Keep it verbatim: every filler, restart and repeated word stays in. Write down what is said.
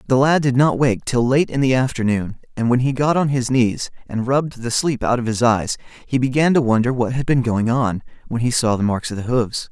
The lad did not wake till late in the afternoon, and when he got on his knees and rubbed the sleep out of his eyes, he began to wonder what had been going on when he saw the marks of the hooves.